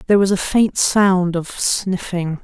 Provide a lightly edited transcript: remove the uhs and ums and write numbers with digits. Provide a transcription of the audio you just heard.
There was a faint sound of sniffing.